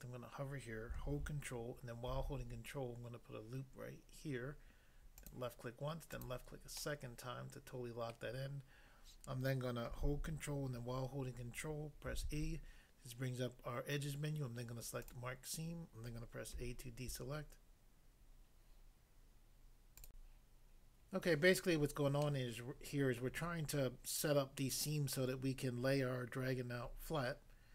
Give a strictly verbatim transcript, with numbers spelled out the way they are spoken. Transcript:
I'm going to hover here, hold control, and then while holding control, I'm going to put a loop right here. Left click once, then left click a second time to totally lock that in. I'm then going to hold control, and then while holding control, press E. This brings up our edges menu. I'm then going to select mark seam. I'm then going to press A to deselect. Okay, basically what's going on is here is we're trying to set up these seams so that we can lay our dragon out flat.